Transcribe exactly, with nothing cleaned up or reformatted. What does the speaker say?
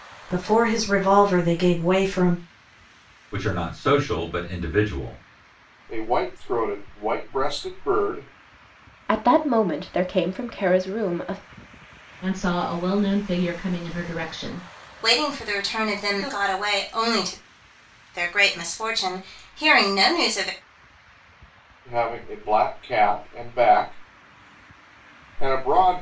Before his revolver, they gave way from... which are not social, but individual. A white-throated, white-breasted bird. At that moment, there came from Kara's room a... and saw a well-known figure coming in her direction. Waiting for the return of them who got away, only to their great misfortune, hearing no news of it. Having a black cap and back, and a broad